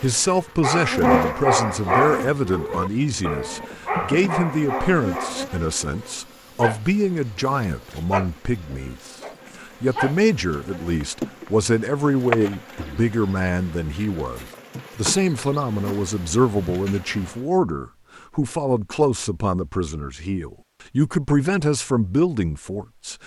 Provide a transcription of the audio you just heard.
His self-possession in the presence of their evident uneasiness gave him the appearance, in a sense, of being a giant among pygmies. Yet the Major, at least, was in every way a bigger man than he was. The same phenomena was observable in the Chief Warder, who followed close upon the prisoner's heel. You could prevent us from building forts,